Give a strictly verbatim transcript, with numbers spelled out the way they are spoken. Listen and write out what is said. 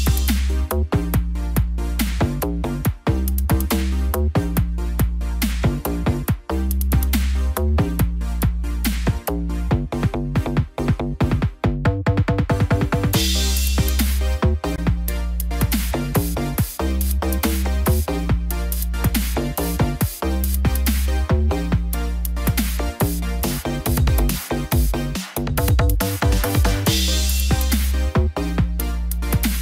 (no speech)